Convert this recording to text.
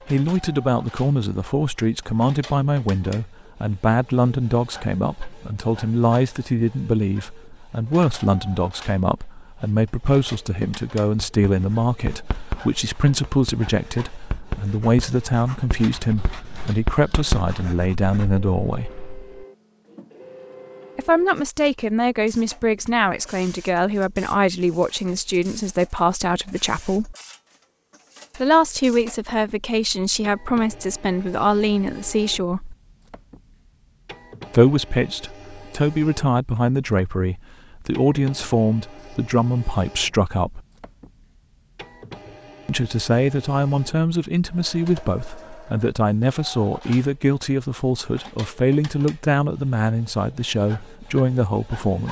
He loitered about the corners of the 4 streets commanded by my window, and bad London dogs came up and told him lies that he didn't believe, and worse London dogs came up and made proposals to him to go and steal in the market, which his principles rejected, and the ways of the town confused him, and he crept aside and lay down in a doorway. "If I'm not mistaken, there goes Miss Briggs now," exclaimed a girl who had been idly watching the students as they passed out of the chapel. The last 2 weeks of her vacation she had promised to spend with Arlene at the seashore. Dough was pitched, Toby retired behind the drapery, the audience formed, the drum and pipes struck up. I venture to say that I am on terms of intimacy with both, and that I never saw either guilty of the falsehood of failing to look down at the man inside the show during the whole performance.